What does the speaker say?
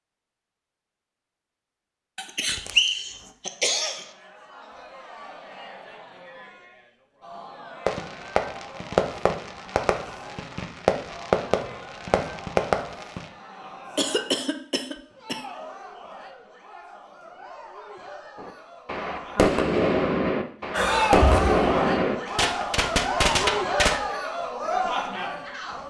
(no speech)